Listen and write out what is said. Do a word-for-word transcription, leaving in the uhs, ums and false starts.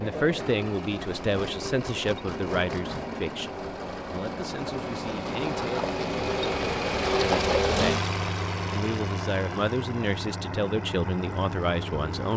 The first thing will be to establish a censorship of the writers of fiction. And let the censors receive any tale that they may. And we will desire mothers and nurses to tell their children the authorized ones only.